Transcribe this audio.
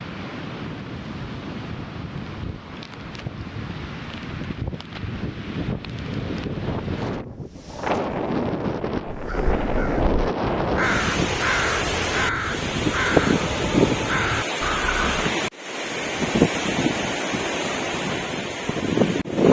(no speech)